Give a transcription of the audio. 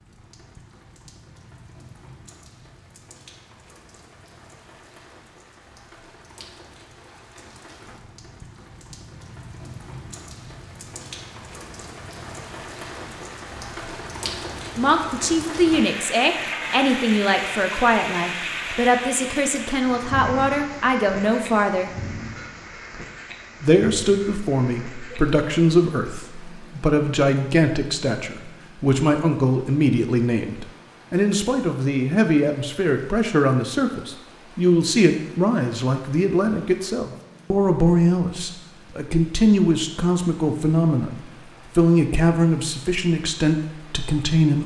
Mark, the chief of the eunuchs, eh? Anything you like for a quiet life. But up this accursed kennel of hot water, I go no farther. There stood before me productions of earth, but of gigantic stature, which my uncle immediately named. And in spite of the heavy atmospheric pressure on the surface, you will see it rise like the Atlantic itself. Aurora Borealis, a continuous cosmical phenomenon, filling a cavern of sufficient extent to contain an